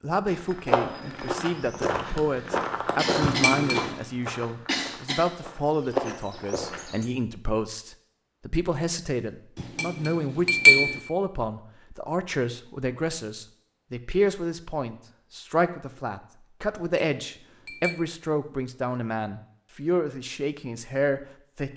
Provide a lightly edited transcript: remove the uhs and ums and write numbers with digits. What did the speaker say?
L'Abbé Fouquet perceived that the poet, absent-minded as usual, was about to follow the two talkers, and he interposed. The people hesitated, not knowing which they ought to fall upon, the archers or the aggressors. They pierce with his point, strike with the flat, cut with the edge. Every stroke brings down a man, furiously shaking his hair, thick